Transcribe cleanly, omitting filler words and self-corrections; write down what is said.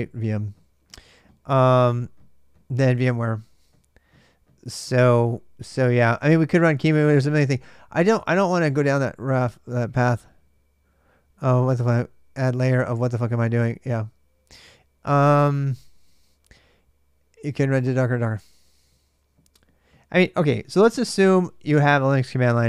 VM than VMware. So yeah, I mean, we could run key emulators and anything. I don't want to go down that path. Oh, what the fuck? Add layer of what the fuck am I doing? Yeah. You can run to Docker. I mean, okay, so let's assume you have a Linux command line